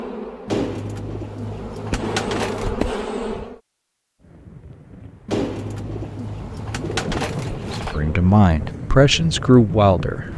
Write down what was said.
Bring to mind. Impressions grew wilder.